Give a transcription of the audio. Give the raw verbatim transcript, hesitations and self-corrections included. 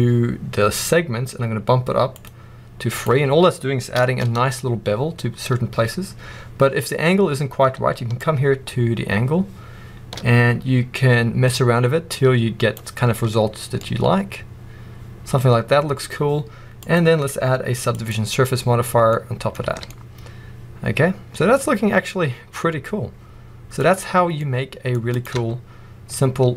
to the segments, and I'm going to bump it up to three, and all that's doing is adding a nice little bevel to certain places. But if the angle isn't quite right, you can come here to the angle and you can mess around with it till you get kind of results that you like. Something like that looks cool. And then let's add a subdivision surface modifier on top of that. Okay, so that's looking actually pretty cool. So that's how you make a really cool, simple